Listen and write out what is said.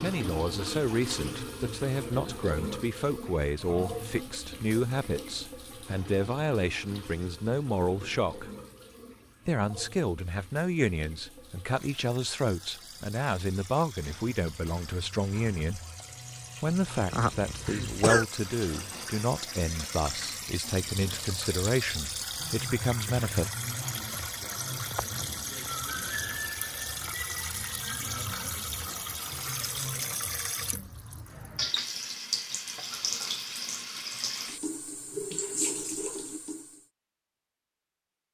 Many laws are so recent that they have not grown to be folkways or fixed new habits, and their violation brings no moral shock. They're unskilled and have no unions, and cut each other's throats, and ours in the bargain if we don't belong to a strong union. When the fact that the well-to-do do not end thus is taken into consideration, it becomes manifest.